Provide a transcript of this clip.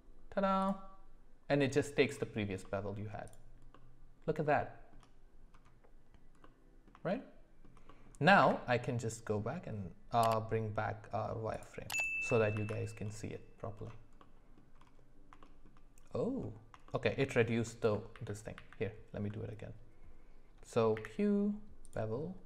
Ta-da! And it just takes the previous bevel you had. Look at that. Right? Now I can just go back and bring back our wireframe so that you guys can see it properly. Oh, okay, it reduced this thing. Here, let me do it again. So Q, bevel,